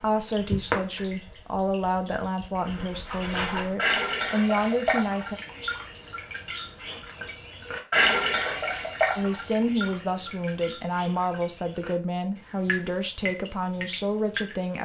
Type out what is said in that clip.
Certes said she, all aloud that Launcelot and Percivale may hear it. And yonder two knights for his sin he was thus wounded, and I marvel, said the good man, how ye durst take upon you so rich a thing